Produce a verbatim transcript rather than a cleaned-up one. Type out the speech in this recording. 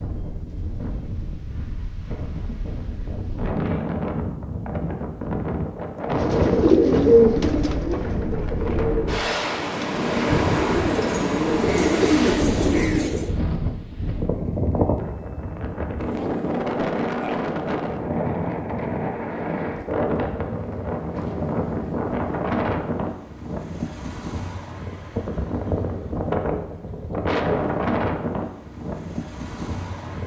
(no speech)